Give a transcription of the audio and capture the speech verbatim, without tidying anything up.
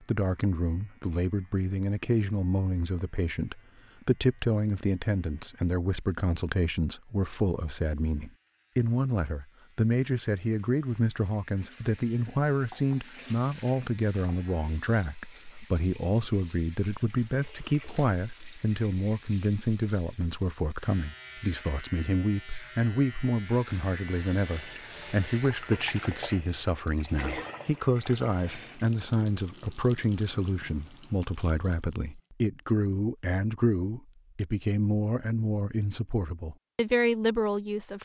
The darkened room, the labored breathing and occasional moanings of the patient, the tiptoeing of the attendants and their whispered consultations, were full of sad meaning. In one letter the Major said he agreed with Mister Hawkins that the inquirer seemed not altogether on the wrong track, but he also agreed that it would be best to keep quiet until more convincing developments were forthcoming. These thoughts made him weep, and weep more broken-heartedly than ever, and he wished that she could see his sufferings now. He closed his eyes, and the signs of approaching dissolution multiplied rapidly. It grew and grew. It became more and more insupportable. A very liberal use of